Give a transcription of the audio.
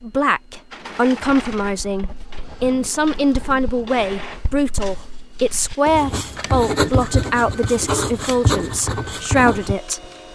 Black, uncompromising, in some indefinable way, brutal. Its square bulk blotted out the disk's effulgence, shrouded it.